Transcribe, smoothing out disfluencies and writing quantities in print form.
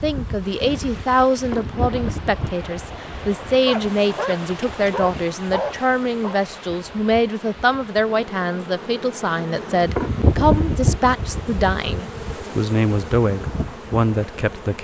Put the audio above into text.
Think of the 80,000 applauding spectators, the sage matrons who took their daughters, and the charming vestals who made with the thumb of their white hands the fatal sign that said, "Come, dispatch the dying," whose name was Doeg, one that kept the